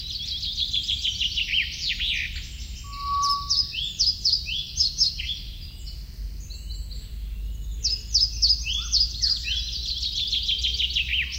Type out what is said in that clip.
(no speech)